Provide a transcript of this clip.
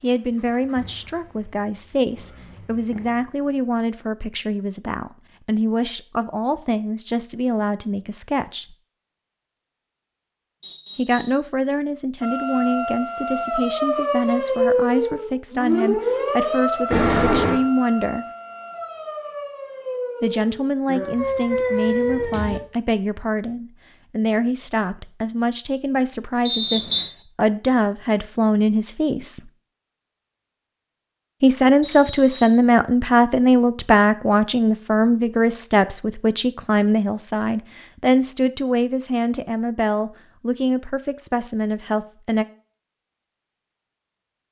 He had been very much struck with Guy's face. It was exactly what he wanted for a picture he was about, and he wished of all things just to be allowed to make a sketch. He got no further in his intended warning against the dissipations of Venice, for her eyes were fixed on him, at first with a look of extreme wonder. The gentlemanlike instinct made him reply, "I beg your pardon," and there he stopped, as much taken by surprise as if a dove had flown in his face. He set himself to ascend the mountain path, and they looked back, watching the firm, vigorous steps with which he climbed the hillside, then stood to wave his hand to Amabel, looking a perfect specimen of health and